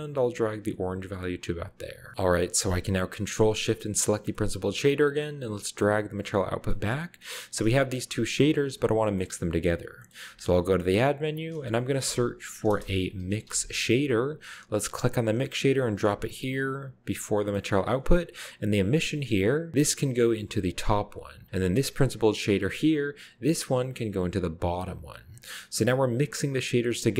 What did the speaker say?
And I'll drag the orange value to about there. Alright, so I can now Control Shift and select the principled shader again, and let's drag the material output back. So we have these two shaders, but I want to mix them together. So I'll go to the Add menu, and I'm going to search for a mix shader. Let's click on the mix shader and drop it here before the material output. And the emission here, this can go into the top one. And then this principled shader here, this one can go into the bottom one. So now we're mixing the shaders together.